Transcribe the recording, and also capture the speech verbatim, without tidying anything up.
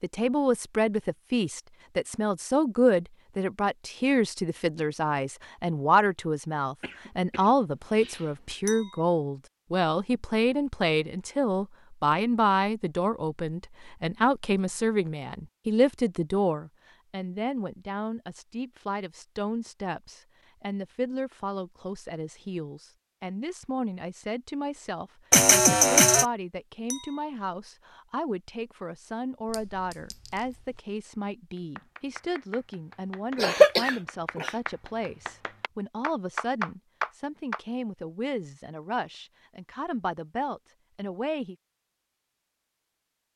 The table was spread with a feast that smelled so good that it brought tears to the fiddler's eyes and water to his mouth, and all the plates were of pure gold. Well, he played and played until, by and by, the door opened, and out came a serving man. He lifted the door, and then went down a steep flight of stone steps, and the fiddler followed close at his heels. And this morning I said to myself that the first body that came to my house I would take for a son or a daughter, as the case might be. He stood looking and wondering to find himself in such a place, when all of a sudden something came with a whiz and a rush, and caught him by the belt, and away he